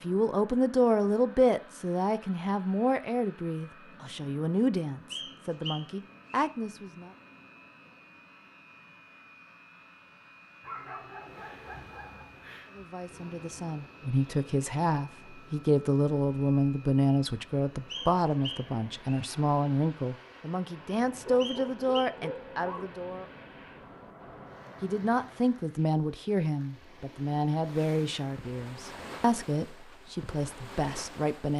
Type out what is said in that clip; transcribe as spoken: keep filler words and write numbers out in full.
If you will open the door a little bit so that I can have more air to breathe, I'll show you a new dance, said the monkey. Agnes was not... advice under the sun. When he took his half, he gave the little old woman the bananas which grow at the bottom of the bunch and are small and wrinkled. The monkey danced over to the door and out of the door. He did not think that the man would hear him, but the man had very sharp ears. In the basket, she placed the best ripe bananas.